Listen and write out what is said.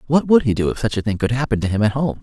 What would he do if such a thing could happen to him at home?